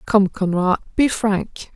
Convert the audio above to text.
Come, Conrad, be frank.